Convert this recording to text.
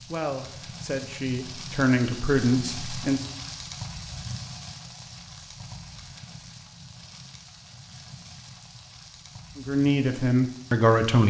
Well, said she, turning to Prudence, in need of him, Rigoratoni.